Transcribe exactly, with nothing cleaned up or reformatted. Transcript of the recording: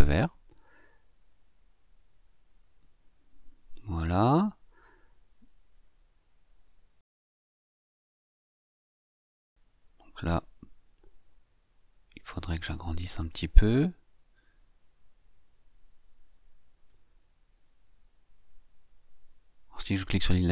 vert. Voilà. Donc là, il faudrait que j'agrandisse un petit peu. Alors, si je clique sur l'île